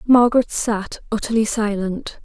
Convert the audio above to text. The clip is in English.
Margaret sat utterly silent.